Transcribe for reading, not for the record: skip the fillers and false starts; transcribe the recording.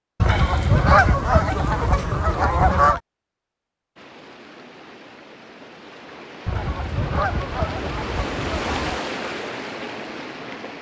(no speech)